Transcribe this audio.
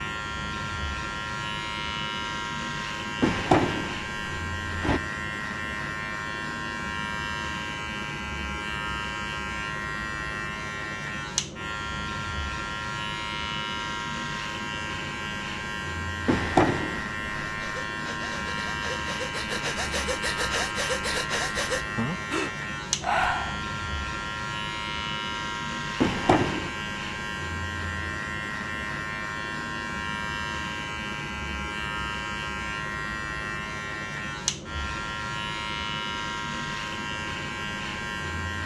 (no speech)